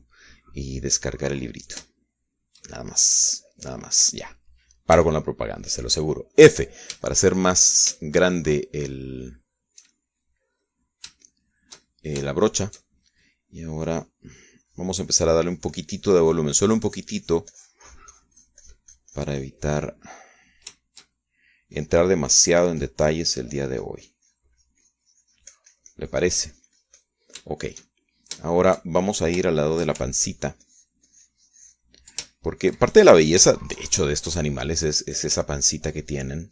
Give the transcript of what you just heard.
y descargar el librito. Nada más, ya. Paro con la propaganda, se lo aseguro. F, para hacer más grande la brocha. Y ahora vamos a empezar a darle un poquitito de volumen, solo un poquitito, para evitar entrar demasiado en detalles el día de hoy. ¿Le parece? Ok. Ahora vamos a ir al lado de la pancita. Porque parte de la belleza, de hecho, de estos animales es esa pancita que tienen.